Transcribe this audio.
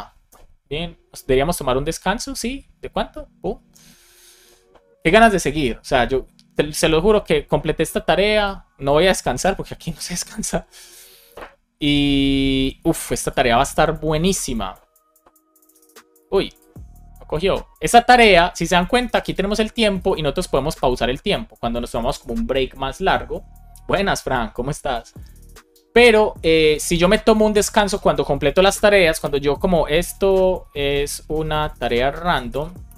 Bien, deberíamos tomar un descanso, ¿sí? ¿De cuánto? Qué ganas de seguir. O sea, yo se lo juro que completé esta tarea. No voy a descansar porque aquí no se descansa. Y... esta tarea va a estar buenísima. Uy, no cogió. Esa tarea, si se dan cuenta, aquí tenemos el tiempo y nosotros podemos pausar el tiempo cuando nos tomamos como un break más largo. Buenas, Fran, ¿cómo estás? Pero si yo me tomo un descanso cuando completo las tareas, cuando yo como esto es una tarea random,